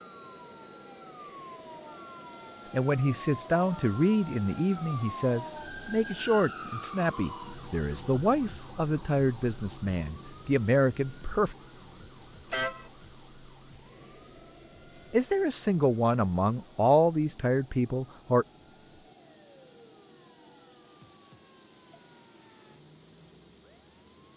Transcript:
And when he sits down to read in the evening, he says, "Make it short and snappy. There is the wife of the tired businessman, the American perfect." Is there a single one among all these tired people or